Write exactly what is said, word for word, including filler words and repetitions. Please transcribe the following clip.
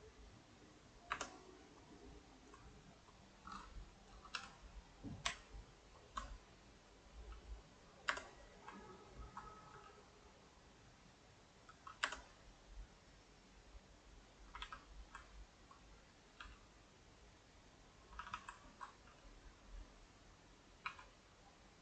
(no speech)